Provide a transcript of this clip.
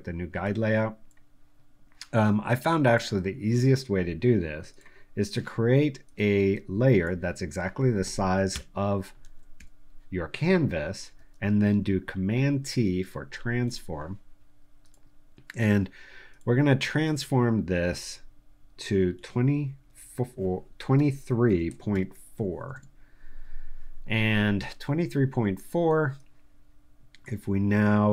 the new guide layout. I found actually the easiest way to do this is to create a layer that's exactly the size of your canvas, and then do Command T for transform. And we're going to transform this to 23.4. And 23.4, if we now